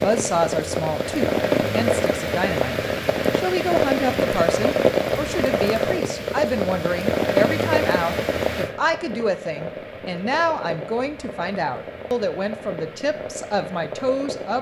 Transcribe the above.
Buzzsaws are small too, and sticks of dynamite. Shall we go hunt up the parson, or should it be a priest? I've been wondering every time out if I could do a thing, and now I'm going to find out. That went from the tips of my toes up